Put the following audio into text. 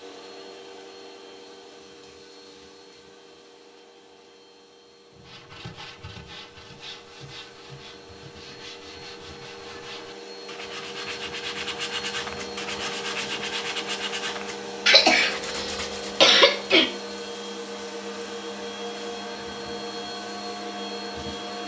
(no speech)